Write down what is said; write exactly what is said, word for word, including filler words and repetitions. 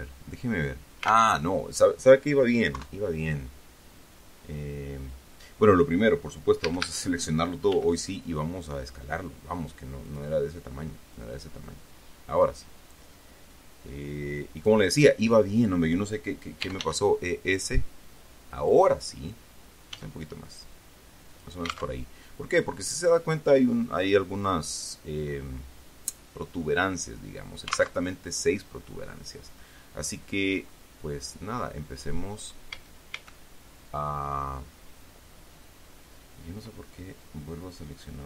Déjeme ver. Ah, no, sabe, sabe que iba bien, iba bien. Eh, bueno, lo primero, por supuesto, vamos a seleccionarlo todo hoy sí y vamos a escalarlo. Vamos, que no, no era de ese tamaño, no era de ese tamaño. Ahora sí. Eh, y como le decía, iba bien, hombre, yo no sé qué, qué, qué me pasó. Eh, ese, ahora sí, un poquito más, más o menos por ahí. ¿Por qué? Porque si se da cuenta hay, un, hay algunas eh, protuberancias, digamos, exactamente seis protuberancias. Así que, pues nada, empecemos a... Yo no sé por qué vuelvo a seleccionar